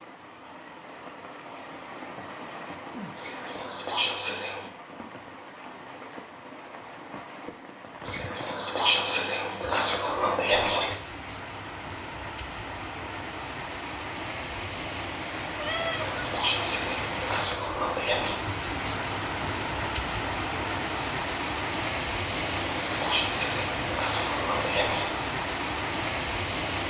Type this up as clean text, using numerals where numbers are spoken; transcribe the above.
(no speech)